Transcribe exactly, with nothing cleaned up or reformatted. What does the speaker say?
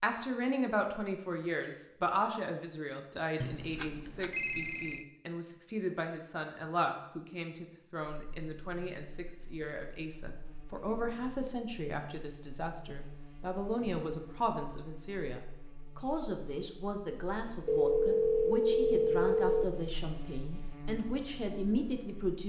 After reigning about twenty-four years, Baasha of Israel died in eight eighty-six B C and was succeeded by his son Elah, who came to the throne in the twenty-sixth year of Asa. For over half a century after this disaster, Babylonia was a province of Assyria. Cause of this was the glass of vodka which he had drunk after the champagne, and which had immediately produced